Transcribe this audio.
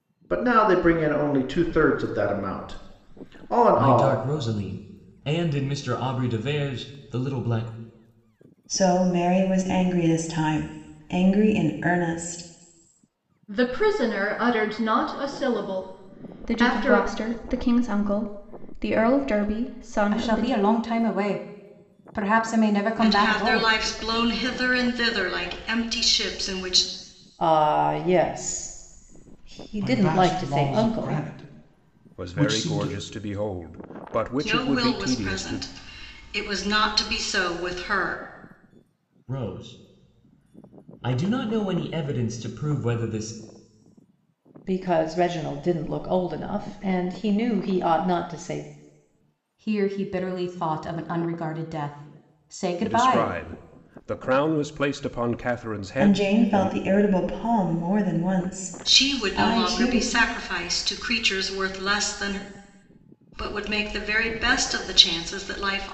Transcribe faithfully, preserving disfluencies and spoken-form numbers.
But now they bring in only two-thirds of that amount. All in all... My dark Rosalie, and in Mister Aubrey de Vere's The Little Black... So Mary was angry this time, angry in earnest. The prisoner uttered not a syllable. The Duke After... of Gloucester, the king's uncle, the Earl of Derby, son... I shall be a long time away. Perhaps I may never come and back have their lives blown hither and thither like empty ships in which... Ah, uh, yes. He didn't like to say uncle. Was very gorgeous to behold, but which no it would will be was tedious present. To... It was not to be so with her. Rose, I do not know any evidence to prove whether this... Because Reginald didn't look old enough, and he knew he ought not to say... Here he bitterly thought of an unregarded death. Say goodbye. Describe. The crown was placed upon Catherine's head. And Jane felt the irritable palm more than once. She would no I longer too. be sacrificed to creatures worth less than her, but would make the very best of the chances that life